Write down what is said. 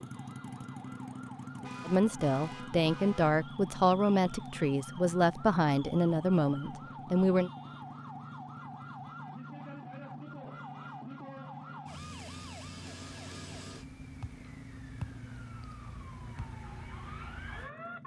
Edmundsdale, dank and dark with tall romantic trees, was left behind in another moment, and we were...